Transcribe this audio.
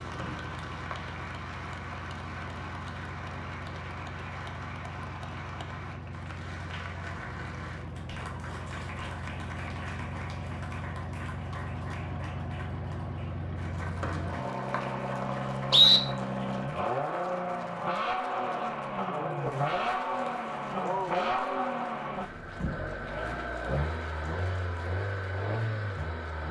(no speech)